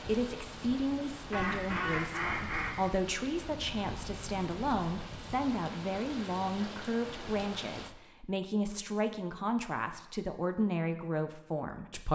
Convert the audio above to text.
It is exceedingly slender and graceful, although trees that chance to stand alone send out very long, curved branches, making a striking contrast to the ordinary grove form.